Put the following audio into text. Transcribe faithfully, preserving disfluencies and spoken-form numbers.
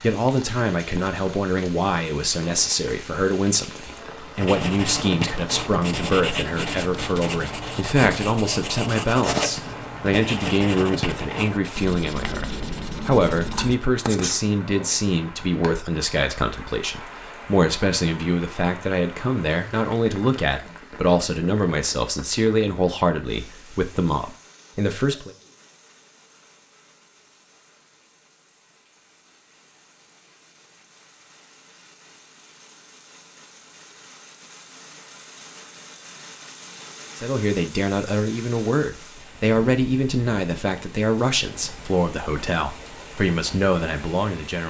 Yet all the time I could not help wondering why it was so necessary for her to win something, and what new schemes could have sprung to birth in her ever-fertile brain. In fact, it almost upset my balance, and I entered the gaming rooms with an angry feeling in my heart. However, to me personally, the scene did seem to be worth undisguised contemplation, more especially in view of the fact that I had come there not only to look at, but also to number myself sincerely and wholeheartedly with the mob. In the first place, settle here, they dare not utter even a word. They are ready even to deny the fact that they are Russians. Floor of the hotel, for you must know that I belong to the general